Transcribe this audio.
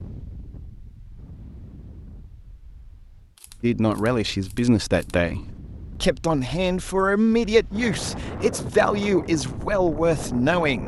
Did not relish his business that day. Kept on hand for immediate use. Its value is well worth knowing.